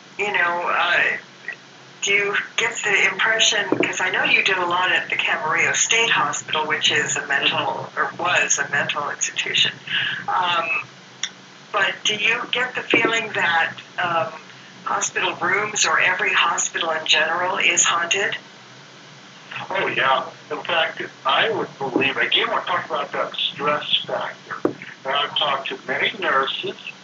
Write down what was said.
do you get the impression, because I know you did a lot at the Camarillo State Hospital, which is was a mental institution, but do you get the feeling that hospital rooms or every hospital in general is haunted? Oh, yeah. In fact, I would believe, again, we're talking about that stress factor. And I've talked to many nurses